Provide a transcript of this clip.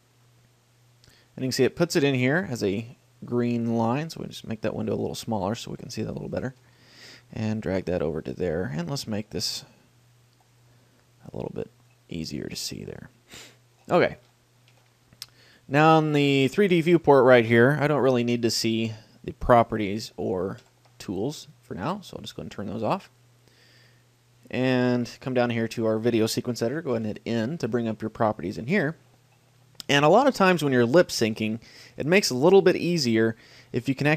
And you can see it puts it in here as a green line, so we just make that window a little smaller so we can see that a little better. And drag that over to there, and let's make this a little bit easier to see there. Okay. Now on the 3D viewport right here, I don't really need to see the properties or tools for now, so I'll just go ahead and turn those off. And come down here to our video sequence editor, go ahead and hit N to bring up your properties in here. And a lot of times when you're lip syncing, it makes it a little bit easier if you can